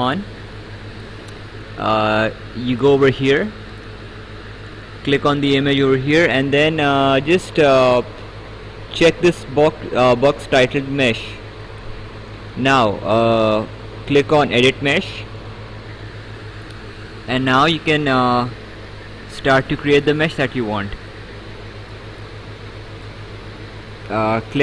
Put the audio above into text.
on, you go over here, click on the image over here, and then just check this box titled mesh. Now click on edit mesh, and now you can start to create the mesh that you want. Click